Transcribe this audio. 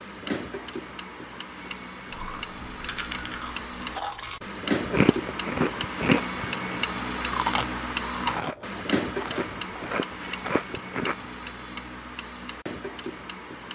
(no speech)